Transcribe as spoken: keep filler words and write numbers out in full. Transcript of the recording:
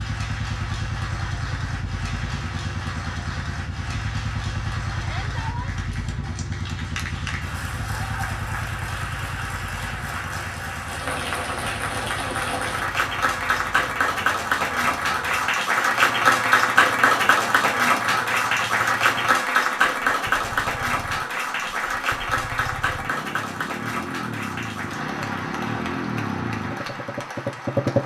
(no speech)